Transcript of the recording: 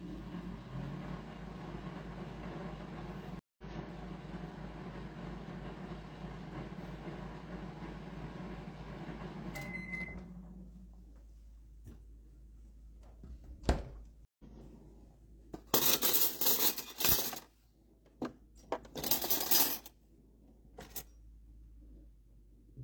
(no speech)